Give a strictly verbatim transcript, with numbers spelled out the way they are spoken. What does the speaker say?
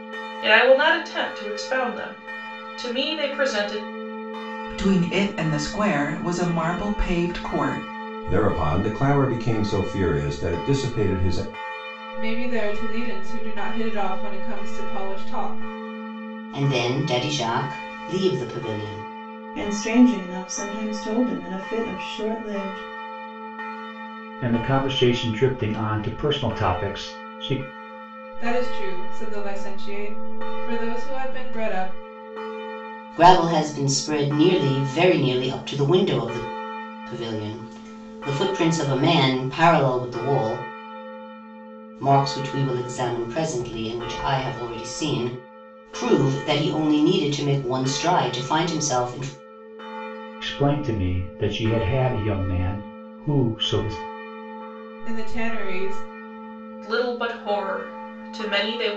Yet I will not attempt to expound them. To me they presented... Between it and the square was a marble-paved court. Thereupon the clamor became so furious that it dissipated his... Maybe there are Toledans who do not hit it off when it comes to polished talk. And then Daddy Jacques leave the pavilion. And strangely enough, sometimes told him in a fit of short-lived. And the conversation drifting on to personal topics, she... That is true, said the licentiate, for those who have been bred up. Gravel has been spread nearly, very nearly up to the window of the pavilion. The footprints of a man parallel with the wall, marks which we will examine presently and which I have already seen, prove that he only needed to make one stride to find himself in... Explained to me that she had had a young man who, so to... In the tanneries... Little but horror. To many they